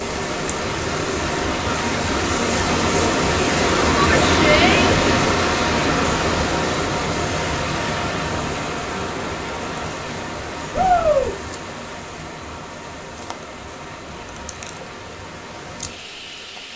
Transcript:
Achei!